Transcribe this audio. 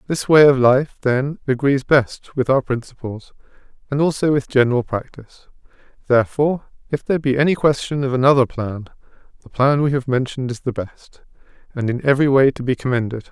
This way of life, then, agrees best with our principles, and also with general practice. Therefore, if there be any question of another plan, the plan we have mentioned is the best, and in every way to be commended.